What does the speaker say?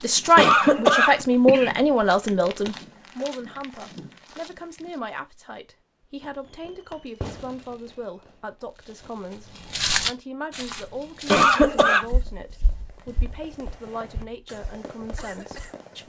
The strike, which affects me more than anyone else in Milton, more than Hamper, never comes near my appetite. He had obtained a copy of his grandfather's will at Doctors' Commons, and he imagined that all the conditions involved in it would be patent to the light of nature and common sense, which